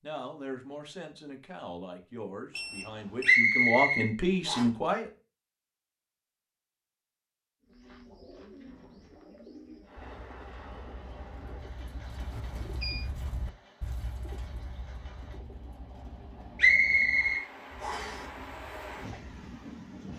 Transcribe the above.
Now there's more sense in a cow like yours, behind which you can walk in peace and quiet.